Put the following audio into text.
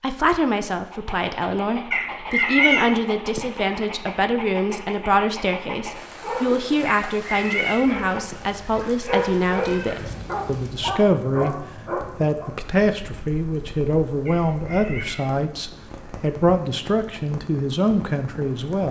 "I flatter myself," replied Elinor, "that even under the disadvantage of better rooms and a broader staircase, you will hereafter find your own house as faultless as you now do this." The discovery that the catastrophe which had overwhelmed other sites had brought destruction to his own country as well.